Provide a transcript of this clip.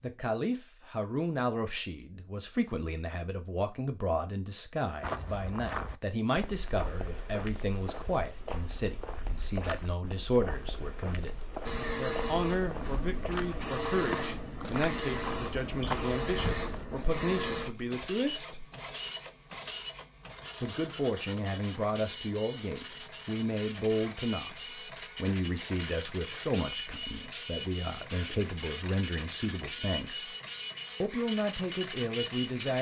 The Caliph Haroun al Raschid was frequently in the habit of walking abroad in disguise by night, that he might discover if everything was quiet in the city, and see that no disorders were committed. Where honour, or victory, or courage, in that case the judgment of the ambitious or pugnacious would be the truest. The good fortune having brought us to your gate, we made bold to knock, when you received us with so much kindness that we are incapable of rendering suitable thanks. Hope you will not take it ill if we desire